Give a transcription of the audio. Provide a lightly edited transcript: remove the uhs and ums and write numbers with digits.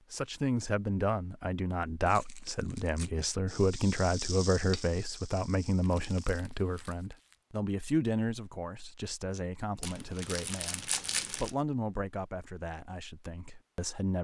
"Such things have been done, I do not doubt," said Madame Goesler, who had contrived to avert her face without making the motion apparent to her friend. "There'll be a few dinners, of course, just as a compliment to the great man. But London will break up after that, I should think." This had never